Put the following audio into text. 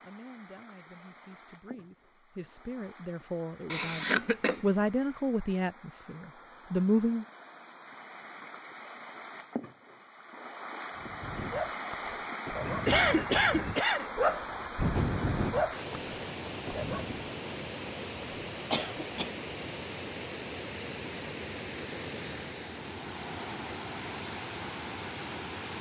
A man died when he ceased to breathe. His spirit, therefore, it was identical with the atmosphere, the moving...